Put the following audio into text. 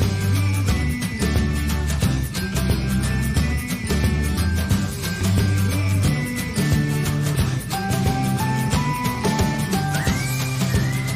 (no speech)